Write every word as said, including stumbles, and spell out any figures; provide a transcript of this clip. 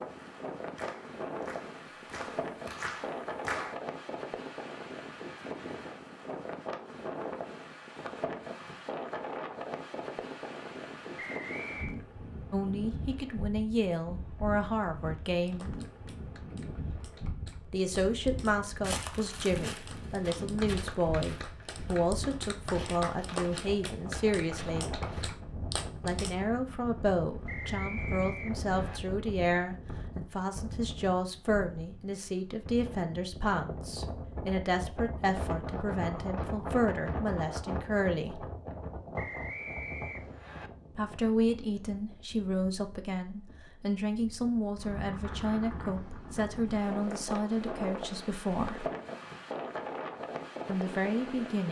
Only he could win a Yale or a Harvard game. The associate mascot was Jimmy, a little newsboy, who also took football at New Haven seriously. Like an arrow from a bow, Champ hurled himself through the air and fastened his jaws firmly in the seat of the offender's pants, in a desperate effort to prevent him from further molesting Curly. After we had eaten, she rose up again, and drinking some water out of a china cup, sat her down on the side of the couch as before. From the very beginning,